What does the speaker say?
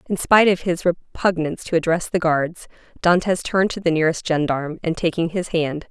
In spite of his repugnance to address the guards, Dantes turned to the nearest gendarme and, taking his hand,